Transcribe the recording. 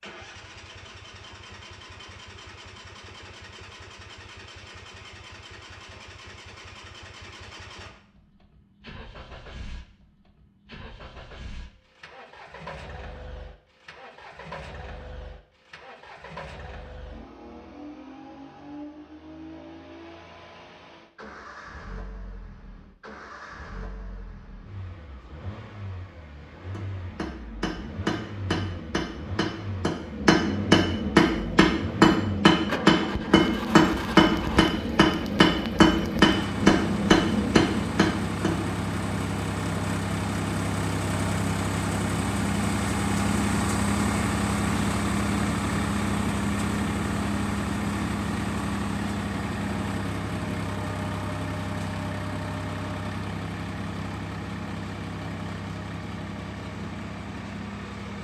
(no speech)